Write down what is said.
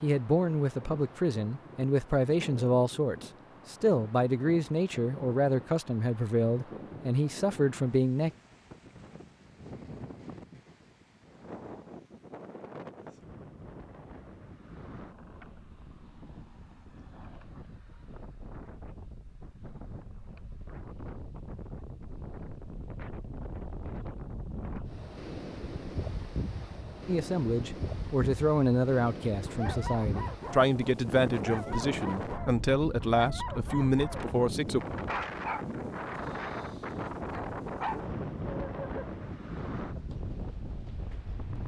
He had borne with a public prison, and with privations of all sorts. Still, by degrees nature, or rather custom, had prevailed, and he suffered from being naked. The assemblage, or to throw in another outcast from society. Trying to get advantage of position, until, at last, a few minutes before 6 o'clock.